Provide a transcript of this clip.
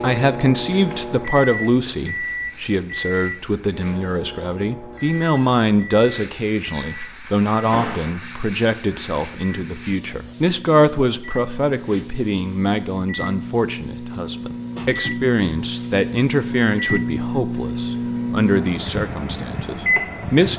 "I have conceived the part of Lucy," she observed with the demurest gravity. "Female mind does occasionally, though not often, project itself into the future." Miss Garth was prophetically pitying Magdalen's unfortunate husband. Experienced that interference would be hopeless under these circumstances. Miss